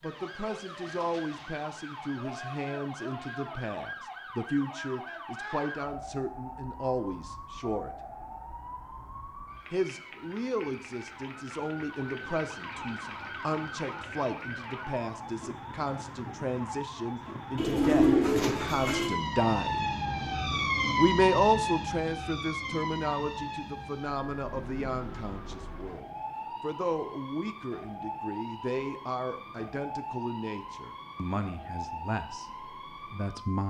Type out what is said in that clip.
But the present is always passing through his hands into the past. The future is quite uncertain and always short. His real existence is only in the present, whose unchecked flight into the past is a constant transition into death, a constant dying. We may also transfer this terminology to the phenomena of the unconscious world, for though weaker in degree, they are identical in nature. Money has less. That's mine.